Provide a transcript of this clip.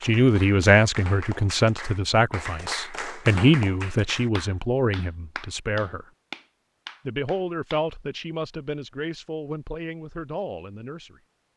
She knew that he was asking her to consent to the sacrifice, and he knew that she was imploring him to spare her. The beholder felt that she must have been as graceful when playing with her doll in the nursery.